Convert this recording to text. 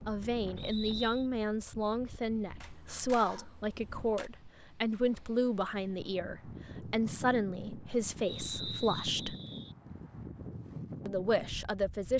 A vein in the young man's long thin neck swelled like a cord and went blue behind the ear, and suddenly his face flushed. The wish of the physician